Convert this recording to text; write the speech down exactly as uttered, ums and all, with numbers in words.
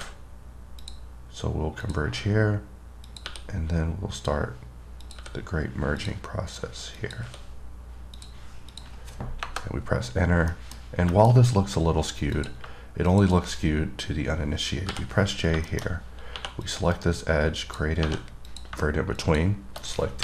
So we'll converge here, and then we'll start the great merging process here. And we press enter, and while this looks a little skewed, it only looks skewed to the uninitiated. We press J here, we select this edge, create it, invert in between, select